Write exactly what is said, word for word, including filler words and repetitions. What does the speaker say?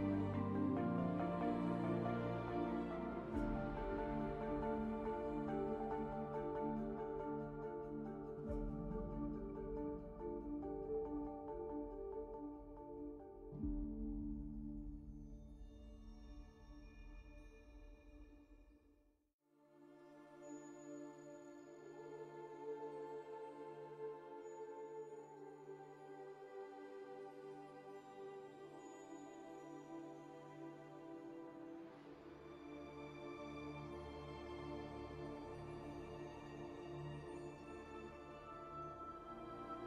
(no speech)